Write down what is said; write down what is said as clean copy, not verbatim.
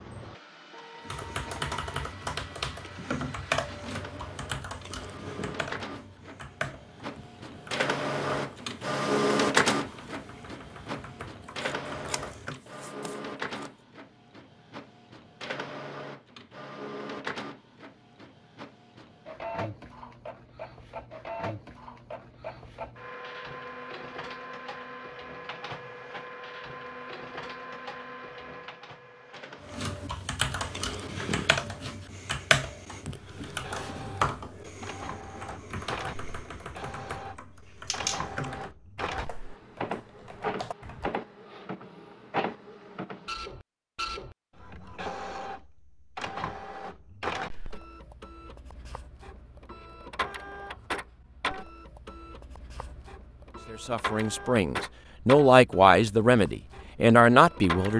Their suffering springs, know likewise the remedy, and are not bewildered